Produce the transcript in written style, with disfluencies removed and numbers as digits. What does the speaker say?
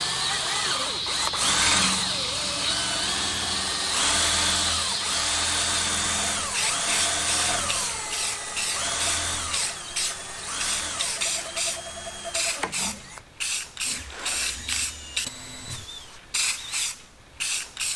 (no speech)